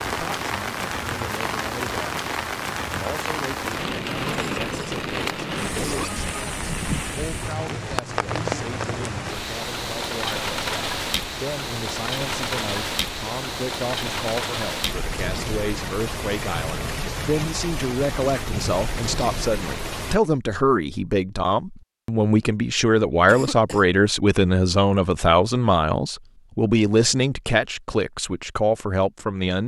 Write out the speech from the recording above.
Then, in the silence of the night, Tom clicked off his call for help for the castaways of Earthquake Island. Then he seemed to recollect himself and stopped suddenly. "Tell them to hurry," he begged Tom. "When we can be sure that wireless operators within a zone of 1,000 miles will be listening to catch clicks which call for help from the unknown."